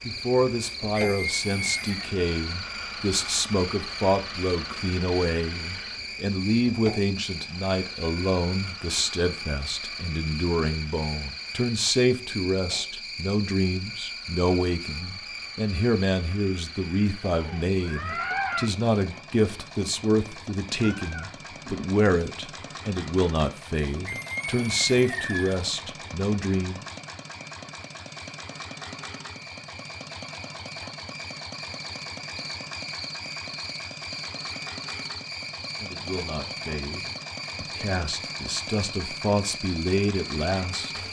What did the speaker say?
Before this fire of sense decay, this smoke of thought blow clean away, and leave with ancient night alone the steadfast and enduring bone. Turn safe to rest, no dreams, no waking, and here man hears the wreath I've made. 'Tis not a gift that's worth the taking, but wear it, and it will not fade. Turn safe to rest, no dreams. And it will not fade. Cast this dust of thoughts be laid at last.